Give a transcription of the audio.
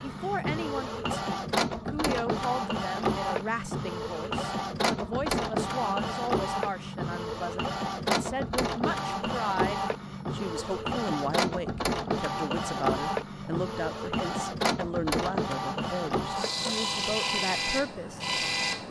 Before anyone could speak, Coolio called to them in a rasping voice, for the voice of a swan is always harsh and unpleasant, and said with much pride, she was hopeful and wide awake, kept her wits about her, and looked out for hints, and learned to laugh over her failures. She used the boat for that purpose.